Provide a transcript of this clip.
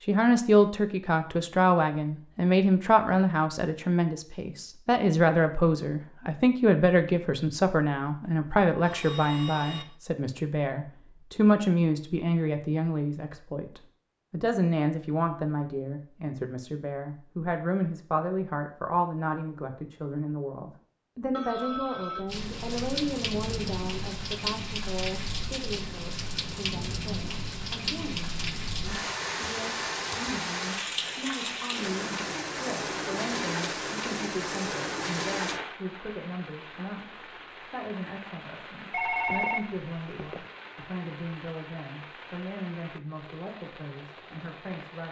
She harnessed the old turkey cock to a straw wagon, and made him trot round the house at a tremendous pace. "That is rather a poser. I think you had better give her some supper now, and a private lecture by and by," said Mr. Bear, too much amused to be angry at the young lady's exploit. "A dozen Nans if you want them, my dear," answered Mr. Bear, who had room in his fatherly heart for all the naughty, neglected children in the world. Then the bedroom door opened, and a lady in the morning gown of the fashionable Sydney coat came down the stairs. "Again, not as common as yes, for one thing, you can keep your temper, and Jack, who is quick at numbers, cannot. That is an excellent lesson, and I think he has learned it well. The plans of being Bill again, for Nan invented the most delightful plays, and her pranks rather